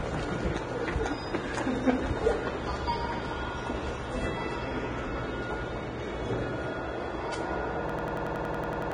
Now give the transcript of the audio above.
(no speech)